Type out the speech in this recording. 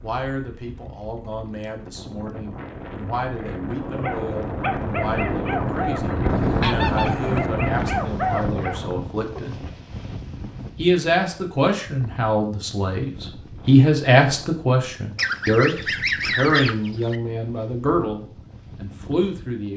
Why are the people all gone mad this morning? And why do they weep and wail? And why do they go crazy? And I hear but ask them why they are so afflicted. He has asked the question, howled the slaves. He has asked the question. Derek, carrying the young man by the girdle, and flew through the